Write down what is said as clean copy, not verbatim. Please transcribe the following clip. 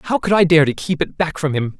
How could I dare to keep it back from him?